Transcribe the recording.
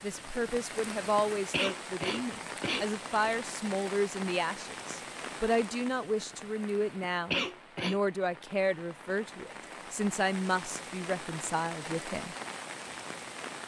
This purpose would have always lurked within me, as a fire smolders in the ashes. But I do not wish to renew it now, nor do I care to refer to it, since I must be reconciled with him.